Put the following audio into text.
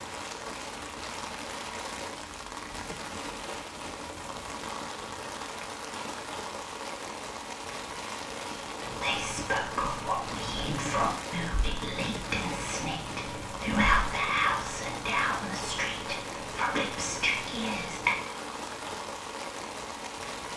They spoke of what we in Frogmood leaked and snicked throughout the house and down the street from lips to ears.